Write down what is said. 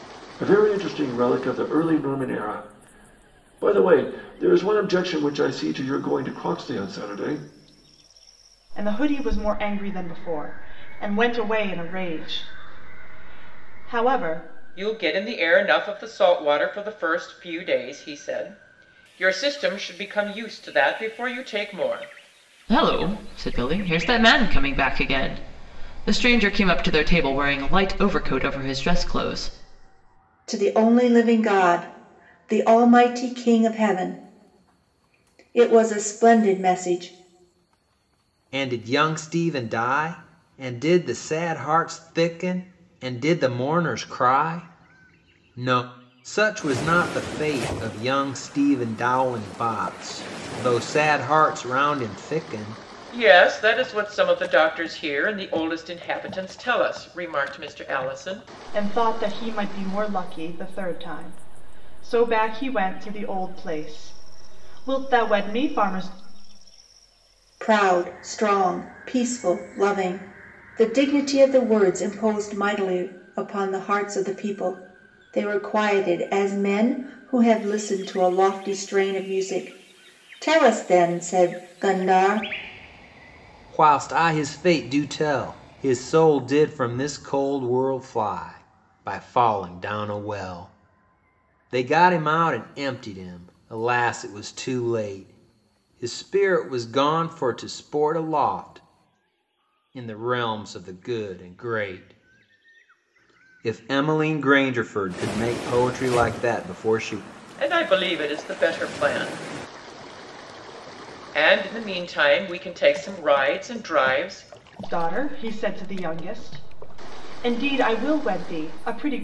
A very interesting relic of the early Norman era. By the way, there is one objection which I see to your going to Croxley on Saturday. And the hoodie was more angry than before, and went away in a rage. However, "You'll get in the air enough of the salt water for the first few days," he said. "Your system should become used to that before you take more." "Hello," said Billy. "Here's that man coming back again." The stranger came up to their table wearing a light overcoat over his dress clothes. "To the only living God, the Almighty King of Heaven." It was a splendid message. "And did young Stephen die? And did the sad hearts thicken? And did the mourners cry? No, such was not the fate of young Stephen Dowling Botts, though sad hearts round him thicken." "Yes, that is what some of the doctors here and the oldest inhabitants tell us," remarked Mr. Allison, and thought that he might be more lucky the third time. So back he went to the old place. "Wilt thou wed me, farmer's?" Proud, strong, peaceful, loving, the dignity of the words imposed mightily upon the hearts of the people. They were quieted as men who have listened to a lofty strain of music. "Tell us then," said Gundar. "Whilst I his fate do tell, his soul did from this cold world fly, by falling down a well. They got him out and emptied him, alas it was too late. His spirit was gone for to sport aloft in the realms of the good and great." If Emmeline Grangerford could make poetry like that before she... And I believe it is the better plan. And in the meantime, we can take some rides and drives. "Daughter," he said to the youngest, "indeed I will wed thee, a pretty